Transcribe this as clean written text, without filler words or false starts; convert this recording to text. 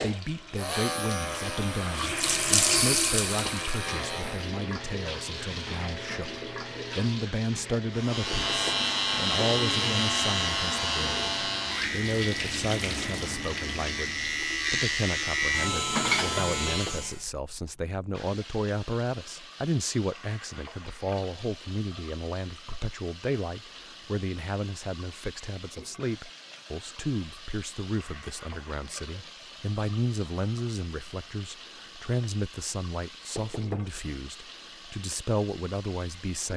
They beat their great wings up and down, and smote their rocky perches with their mighty tails until the ground shook. Then the band started another piece, and all was again as silent as the grave. We know that the Sagas have a spoken language, but they cannot comprehend it, or how it manifests itself, since they have no auditory apparatus. I didn't see what accident could befall a whole community in a land of perpetual daylight, where the inhabitants had no fixed habits of sleep. Tubes pierced the roof of this underground city, and by means of lenses and reflectors, transmit the sunlight, softened and diffused, to dispel what would otherwise be